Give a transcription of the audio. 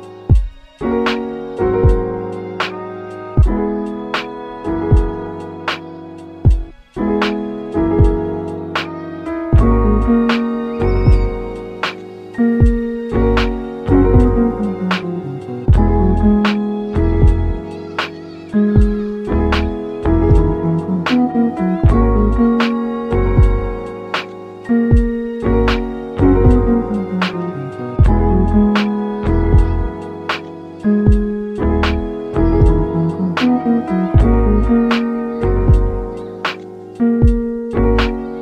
(no speech)